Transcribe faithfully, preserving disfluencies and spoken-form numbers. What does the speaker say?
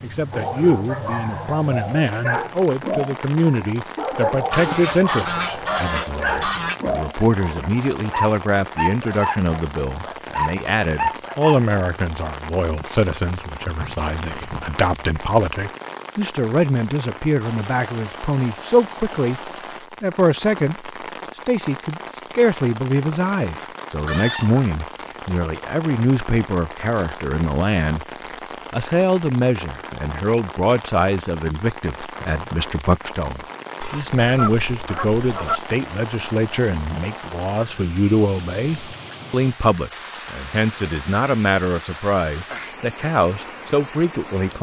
except that you, being a prominent man, owe it to the community to protect its interests. Nevertheless, the reporters immediately telegraphed the introduction of the bill, and they added, "All Americans are loyal citizens, whichever side they adopt in politics." Mister Redmond disappeared on the back of his pony so quickly that for a second Stacy could scarcely believe his eyes. So the next morning, nearly every newspaper of character in the land assailed the measure and hurled broadsides of invective at Mister Buckstone. "This man wishes to go to the state legislature and make laws for you to obey?" Public, and hence it is not a matter of surprise that cows so frequently